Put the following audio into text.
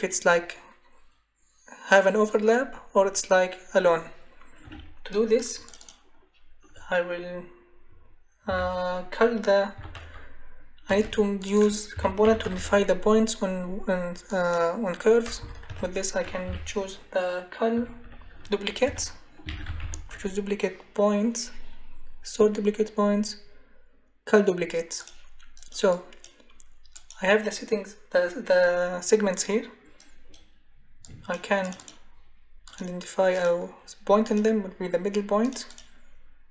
it's like have an overlap or it's like alone. To do this, I will I need to use component to define the points on curves. With this I can choose the cull duplicates, choose duplicate points, sort duplicate points, cull duplicates. So I have the settings, the segments here. I can identify a point in them, would be the middle point.